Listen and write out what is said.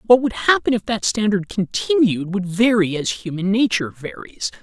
What would happen if that standard continued would vary as human nature varies.